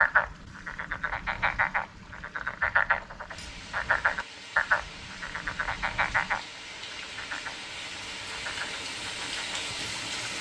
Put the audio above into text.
(no speech)